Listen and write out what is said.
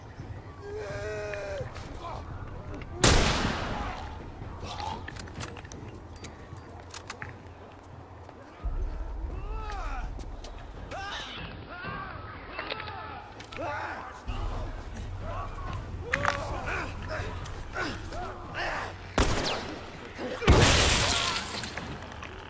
(no speech)